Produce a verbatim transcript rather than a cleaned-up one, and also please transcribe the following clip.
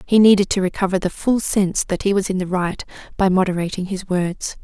He needed to recover the full sense that he was in the right by moderating his words.